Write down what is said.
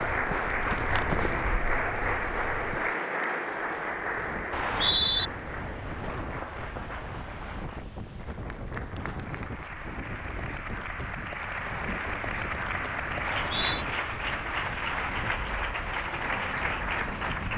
(no speech)